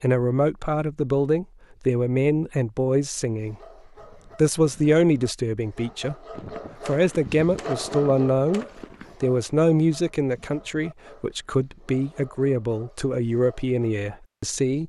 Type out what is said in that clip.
In a remote part of the building, there were men and boys singing. This was the only disturbing feature, for as the gamut was still unknown, there was no music in the country which could be agreeable to a European ear. See,